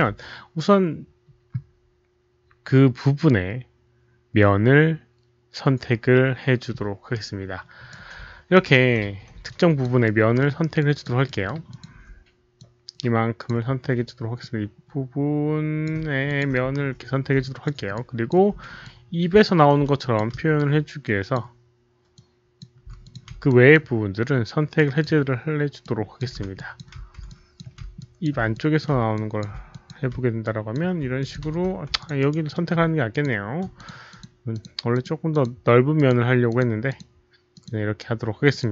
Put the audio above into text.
우선 그 부분에 면을 선택을 해 주도록 하겠습니다. 이렇게 특정 부분의 면을 선택을 해 주도록 할게요. 이만큼을 선택해 주도록 하겠습니다. 이 부분의 면을 이렇게 선택해 주도록 할게요. 그리고 입에서 나오는 것처럼 표현을 해주기 위해서 그 외의 부분들은 선택을 해주도록 하겠습니다. 입 안쪽에서 나오는 걸 해보게 된다라고 하면 이런 식으로 여기를 선택하는 게 낫겠네요. 원래 조금 더 넓은 면을 하려고 했는데 이렇게 하도록 하겠습니다.